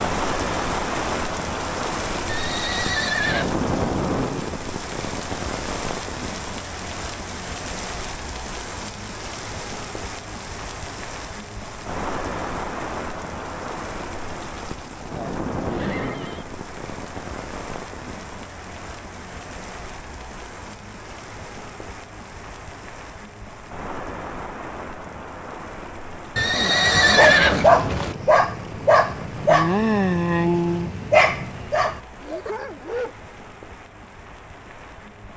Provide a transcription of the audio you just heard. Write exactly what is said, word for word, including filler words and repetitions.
Bye.